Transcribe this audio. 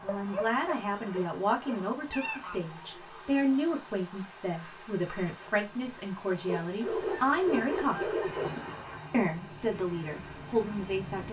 "Well, I'm glad I happened to be out walking and overtook the stage." "Their new acquaintance said, with apparent frankness and cordiality, 'I'm Mary Cox.'" "Here," said the leader, holding the vase out to